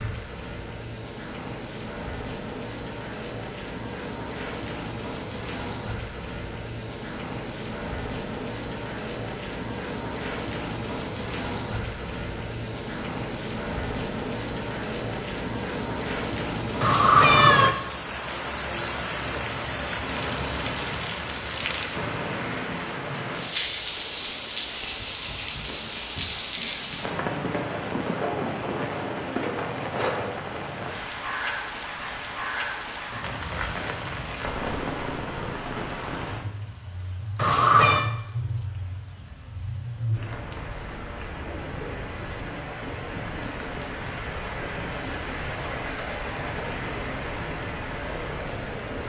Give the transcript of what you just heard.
(no speech)